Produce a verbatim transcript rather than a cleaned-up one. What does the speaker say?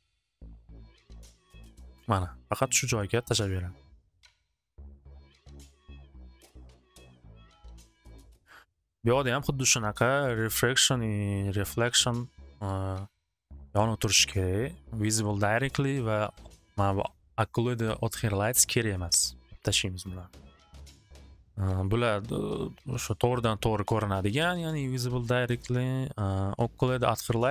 Mana, faqat shu joyga tashlab beradi. Bu yerda ham xuddi shunaqa reflection, reflection yonib turishi kerak. Visible directly va mana bu occlude outhere lights kerak emas. Tashlaymiz bularni. Bular o'sha to'g'ridan to'g'ri ko'rinadigan, ya'ni visible directly, occlude outhere